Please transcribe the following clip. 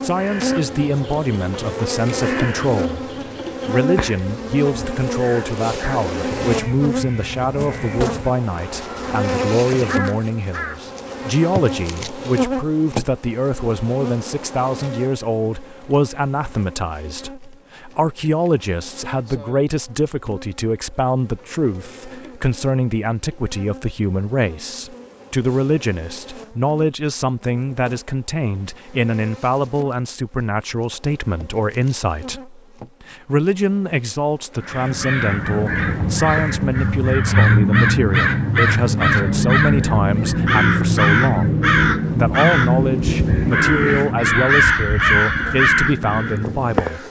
Science is the embodiment of the sense of control. Religion yields the control to that power which moves in the shadow of the woods by night and the glory of the morning hills. Geology, which proved that the Earth was more than 6,000 years old, was anathematized. Archaeologists had the greatest difficulty to expound the truth concerning the antiquity of the human race. To the religionist, knowledge is something that is contained in an infallible and supernatural statement or insight. Religion exalts the transcendental, science manipulates only the material, which has uttered so many times and for so long, that all knowledge, material as well as spiritual, is to be found in the Bible.